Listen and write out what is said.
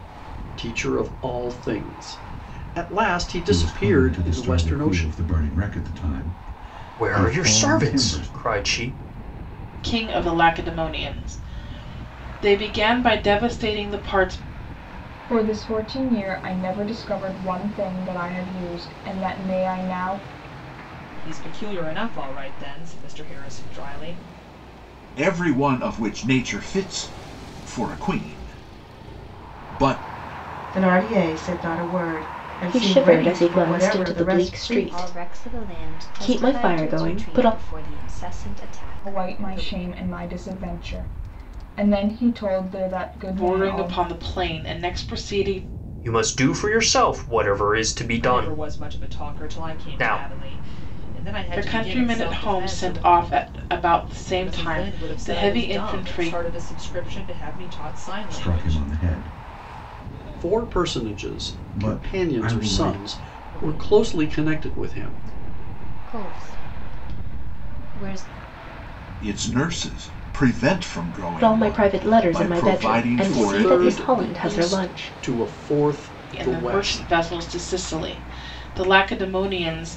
teacher of all things. At last, he disappeared in the Western Ocean. Of the burning wreck at the time. Where are your servants? Cried she. King of the Lacedaemonians. They began by devastating the parts. For this 14 year, I never discovered one thing that I have used, and that may I now. He's peculiar enough, all right, then, said Mr. Harrison dryly. Every one of which nature fits for a queen. But Thénardier said not a word. He shivered as he glanced into the bleak street. Keep my fire going, put up for the incessant attack. Await my shame and my disadventure. And then he told that good bordering upon the plain, and next proceeded. You must do for yourself whatever is to be done. I never was much of a talker till I came to Avonlea. The countrymen at home sent off at about the same time the heavy infantry. Started a subscription to have me taught sign language. Struck him on the head. 4 personages, companions or sons, were closely connected with him. Close. Where's... Its nurses prevent from growing. With all my private letters in my bedroom, and see that Miss Holland has her lunch. To a 4th, and the worst vessels to Sicily. The Lacedaemonians